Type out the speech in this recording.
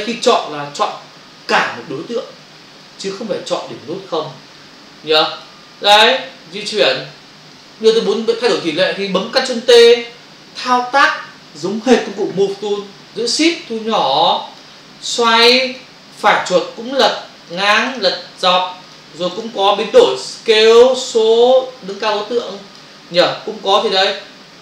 Khi chọn là chọn cả một đối tượng chứ không phải chọn điểm nút không nhớ. Đấy, di chuyển đưa từ 4 thay đổi tỷ lệ thì bấm Ctrl T, thao tác giống hệt công cụ Move Tool, giữ Shift thu nhỏ, xoay phải chuột cũng lật ngang lật dọc, rồi cũng có biến đổi scale số nâng cao đối tượng nhờ, cũng có thì đấy